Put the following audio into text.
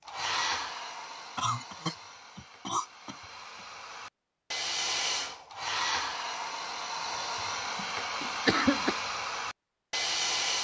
(no speech)